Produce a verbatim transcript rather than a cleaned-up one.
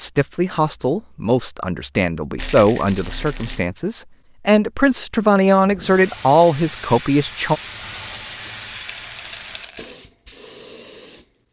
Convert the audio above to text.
stiffly hostile, most understandably so under the circumstances, and Prince Trevannion exerted all his copious charm